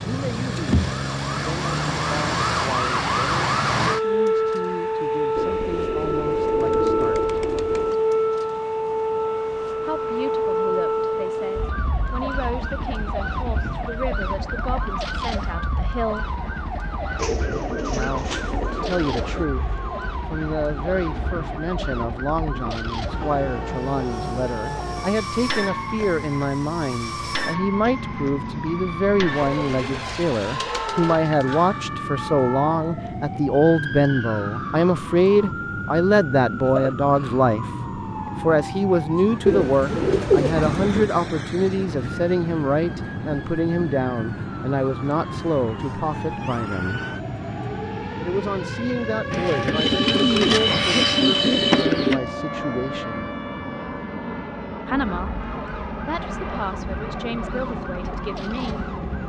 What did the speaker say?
Hill. Now, to tell you the truth, from the very first mention of Long John in Squire Trelawney's letter, I had taken a fear in my mind that he might prove to be the very one-legged sailor whom I had watched for so long at the old Benbow. I am afraid I led that boy a dog's life, for as he was new to the work, I had 100 opportunities of setting him right and putting him down, and I was not slow to profit by them. It was on seeing that boy that I understood my situation. Panama. That was the password which James Gilverthwaite had given me.